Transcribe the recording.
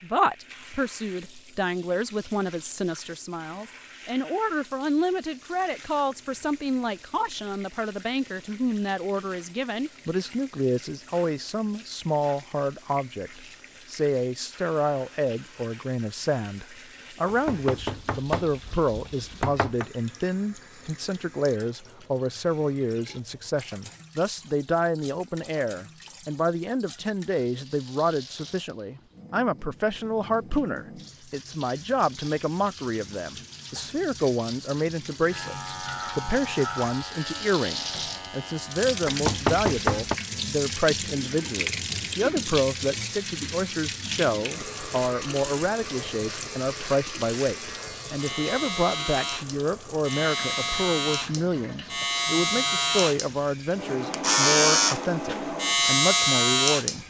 But, pursued Danglars with one of his sinister smiles, an order for unlimited credit calls for something like caution on the part of the banker to whom that order is given. But its nucleus is always some small, hard object, say a sterile egg or a grain of sand, around which the mother-of-pearl is deposited in thin, concentric layers over several years in succession. Thus they die in the open air, and by the end of 10 days they've rotted sufficiently. I'm a professional harpooner. It's my job to make a mockery of them. The spherical ones are made into bracelets, the pear-shaped ones into earrings, and since they're the most valuable, they're priced individually. The other pearls that stick to the oyster's shell are more erratically shaped and are priced by weight. And if we ever brought back to Europe or America a pearl worth millions, it would make the story of our adventures more authentic and much more rewarding.